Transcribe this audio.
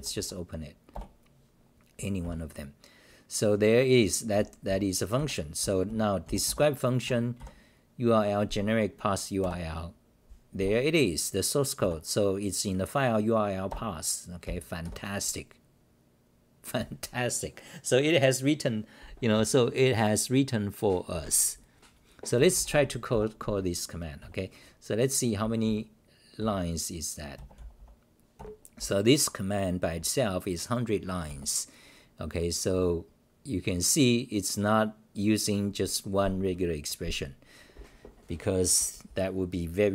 Let's just open it. Any one of them. So there is that is a function. So now describe function URL generic path URL. There it is, the source code. So it's in the file URL path. Okay, fantastic. Fantastic. So it has written, so it has written for us. So let's try to call this command. Okay, so let's see how many lines is that. So this command by itself is 100 lines. Okay, so you can see it's not using just one regular expression, because that would be very